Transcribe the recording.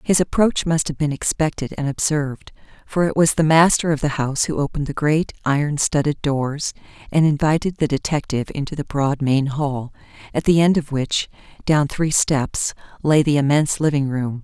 His approach must have been expected and observed, for it was the master of the house who opened the great iron-studded doors and invited the detective into the broad main hall, at the end of which, down 3 steps, lay the immense living room.